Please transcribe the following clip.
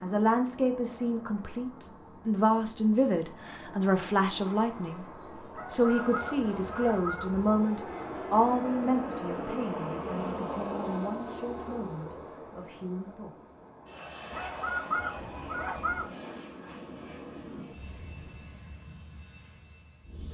as the landscape is seen complete and vast and vivid under a flash of lightning, so he could see disclosed in a moment all the immensity of pain that can be contained in one short moment of human thought.